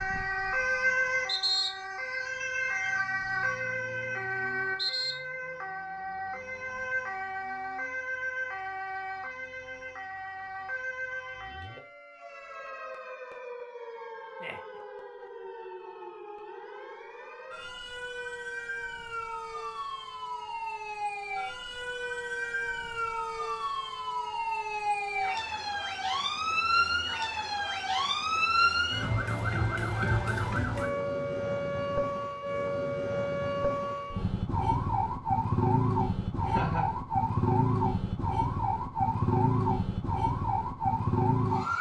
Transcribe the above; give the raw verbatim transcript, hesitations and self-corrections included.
(no speech)